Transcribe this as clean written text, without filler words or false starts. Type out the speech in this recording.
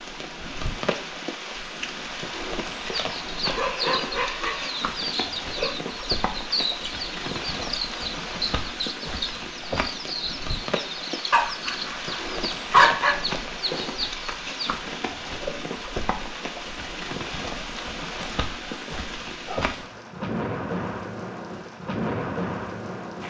(no speech)